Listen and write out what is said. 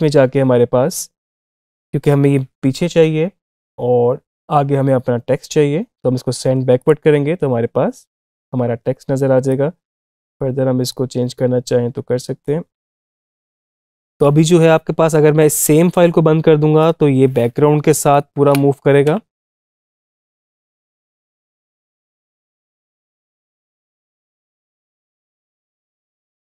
में जाके हमारे पास, क्योंकि हमें ये पीछे चाहिए और आगे हमें अपना टेक्स्ट चाहिए, तो हम इसको सेंड बैकवर्ड करेंगे तो हमारे पास हमारा टेक्स्ट नज़र आ जाएगा। फर्दर हम इसको चेंज करना चाहें तो कर सकते हैं। तो अभी जो है आपके पास, अगर मैं इस सेम फाइल को बंद कर दूंगा तो ये बैकग्राउंड के साथ पूरा मूव करेगा।